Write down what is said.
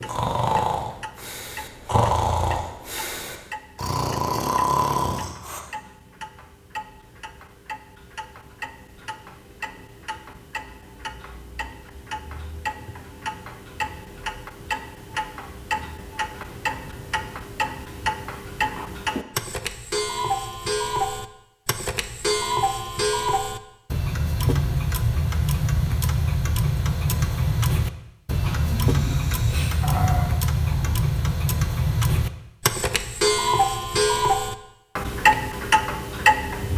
(no speech)